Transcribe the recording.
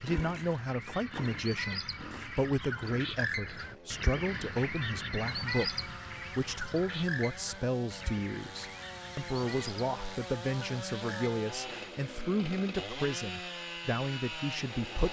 He did not know how to fight the magician, but with a great effort struggled to open his black book, which told him what spells to use. The emperor was wroth at the vengeance of Virgilius, and threw him into prison, vowing that he should be put